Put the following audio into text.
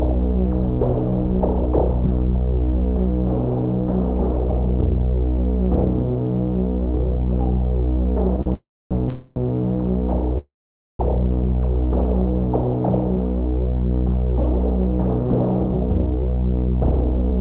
(no speech)